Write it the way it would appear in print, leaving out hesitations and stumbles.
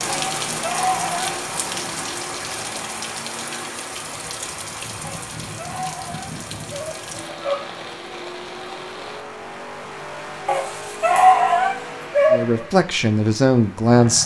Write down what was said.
A reflection of his own glance